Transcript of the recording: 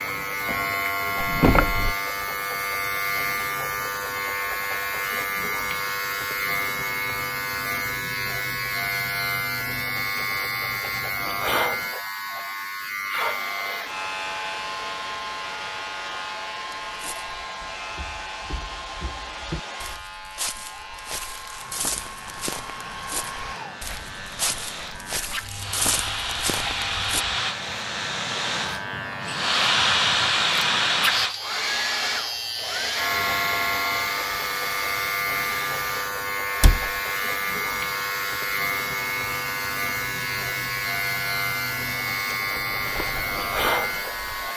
(no speech)